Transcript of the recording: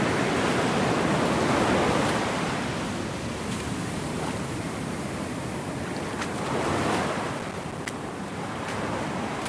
(no speech)